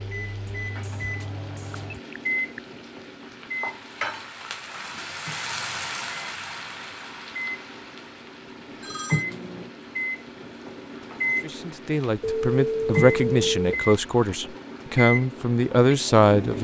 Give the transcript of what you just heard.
Efficient daylight to permit of recognition at close quarters. Come from the other side of